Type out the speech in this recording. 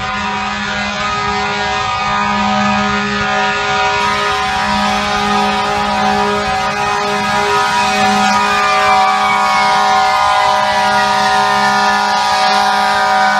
(no speech)